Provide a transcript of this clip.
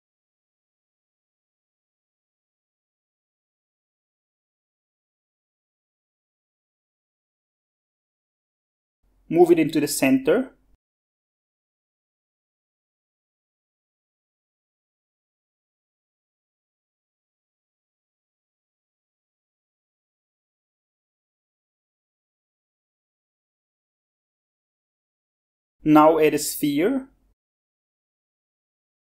Move it into the center. Now add a sphere.